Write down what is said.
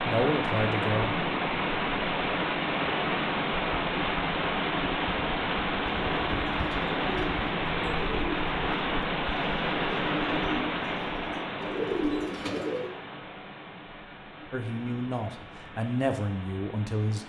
That would look hard to go. Or he knew not, and never knew until his